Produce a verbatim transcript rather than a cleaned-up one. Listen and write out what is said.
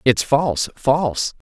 It's false, false.